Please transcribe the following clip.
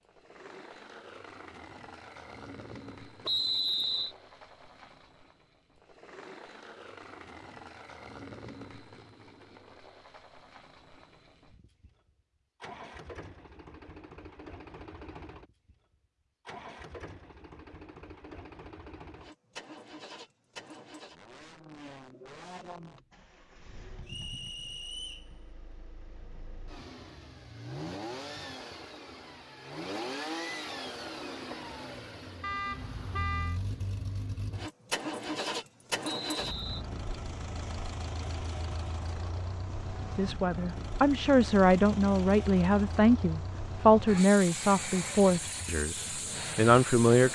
This weather. I'm sure, sir, I don't know rightly how to thank you, faltered Mary softly forth. In unfamiliar